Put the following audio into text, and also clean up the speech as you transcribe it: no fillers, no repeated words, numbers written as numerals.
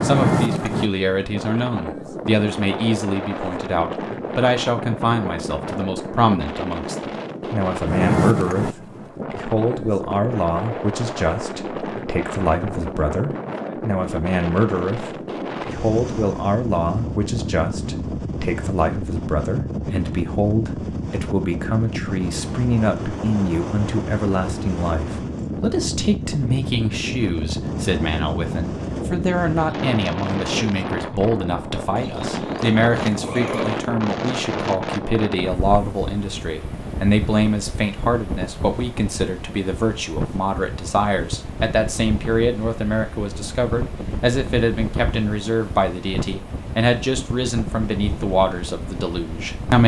Some of these peculiarities are known, the others may easily be pointed out, but I shall confine myself to the most prominent amongst them. Now if a man murdereth, behold, will our law, which is just, take the life of his brother? Now if a man murdereth, behold, will our law, which is just, take the life of his brother? And behold, it will become a tree springing up in you unto everlasting life. Let us take to making shoes, said Manawithan, for there are not any among the shoemakers bold enough to fight us. The Americans frequently term what we should call cupidity a laudable industry, and they blame as faint-heartedness what we consider to be the virtue of moderate desires. At that same period, North America was discovered, as if it had been kept in reserve by the deity, and had just risen from beneath the waters of the deluge. Now